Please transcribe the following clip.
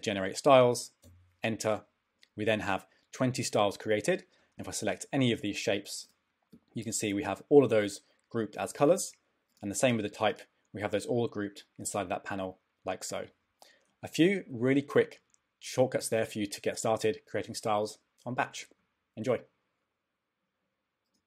generate styles, enter. We then have 20 styles created. If I select any of these shapes, you can see we have all of those grouped as colors, and the same with the type. We have those all grouped inside that panel like so. A few really quick shortcuts there for you to get started creating styles on Batch. Enjoy.